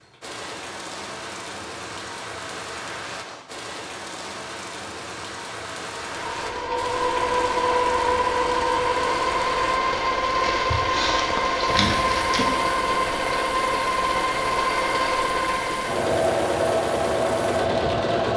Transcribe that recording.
(no speech)